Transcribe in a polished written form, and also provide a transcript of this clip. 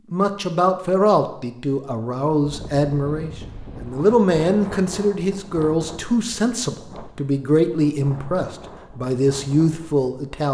much about Ferralti to arouse admiration, and the little man considered his girls too sensible to be greatly impressed by this youthful Italian